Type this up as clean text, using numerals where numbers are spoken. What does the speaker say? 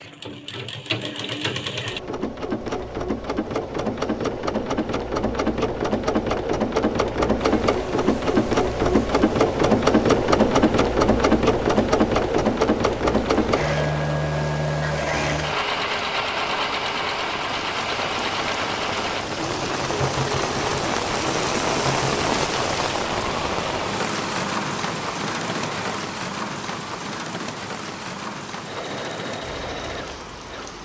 (no speech)